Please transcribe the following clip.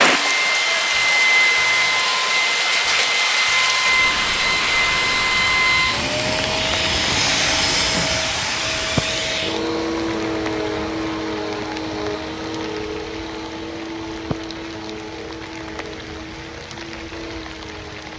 (no speech)